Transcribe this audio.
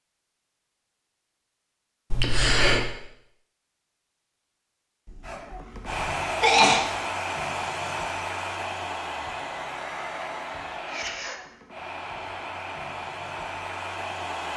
(no speech)